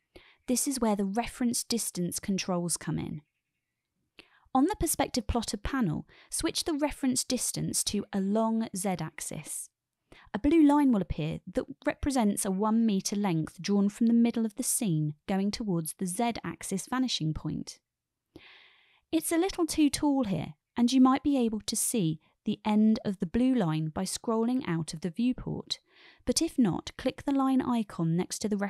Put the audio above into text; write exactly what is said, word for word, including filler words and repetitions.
This is where the reference distance controls come in. On the perspective plotter panel, switch the reference distance to along z-axis. A blue line will appear that represents a one metre length drawn from the middle of the scene going towards the z-axis vanishing point. It's a little too tall here, and you might be able to see the end of the blue line by scrolling out of the viewport, but if not, click the line icon next to the